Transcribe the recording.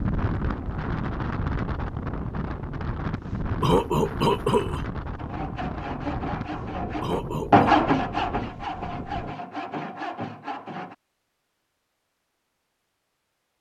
(no speech)